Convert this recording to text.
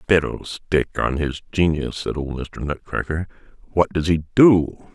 fiddlestick on his genius, said old Mr. Nutcracker. What does he do?